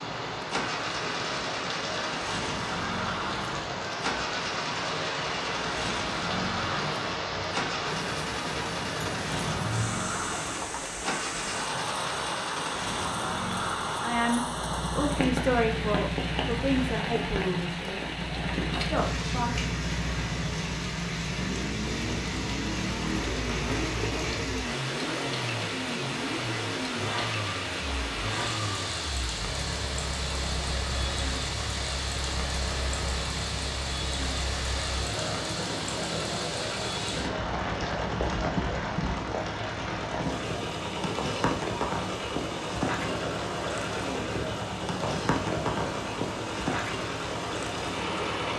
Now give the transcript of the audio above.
Awfully sorry for being so hateful all this year. Stop, fast.